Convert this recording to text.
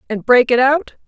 and break it out?